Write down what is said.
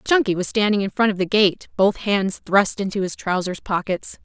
Chunky was standing in front of the gate, both hands thrust into his trousers pockets.